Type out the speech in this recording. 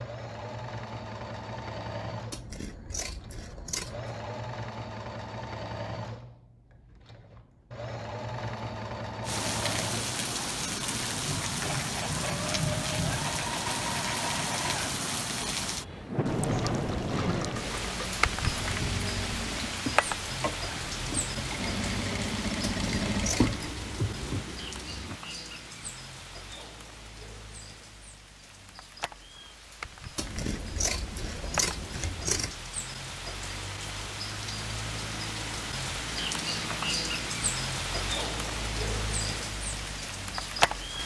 (no speech)